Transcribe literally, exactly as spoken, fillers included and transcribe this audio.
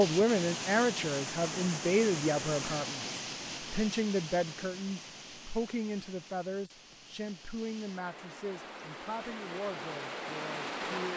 Old women and amateurs have invaded the upper apartments, pinching the bed curtains, poking into the feathers, shampooing the mattresses, and clapping the wardrobe floor to